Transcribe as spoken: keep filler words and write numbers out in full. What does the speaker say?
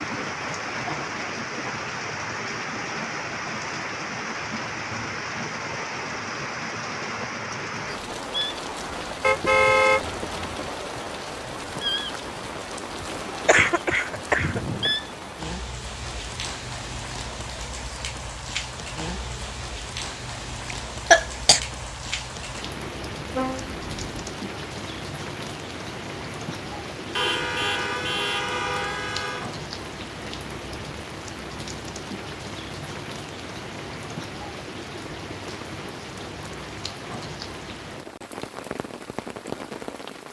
(no speech)